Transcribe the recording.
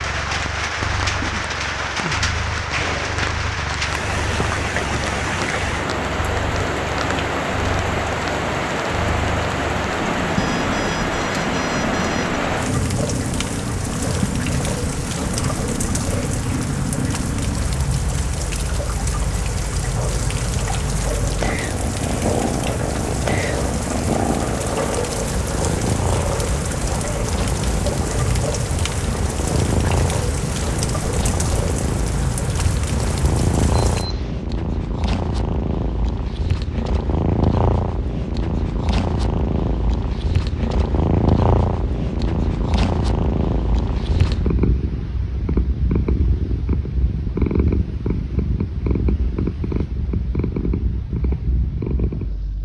(no speech)